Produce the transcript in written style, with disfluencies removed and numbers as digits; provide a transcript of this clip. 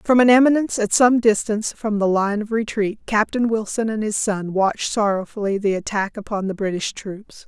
From an eminence at some distance from the line of retreat, Captain Wilson and his son watched sorrowfully the attack upon the British troops.